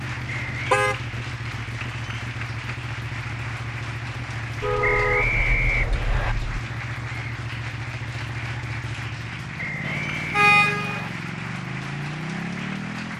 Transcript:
(no speech)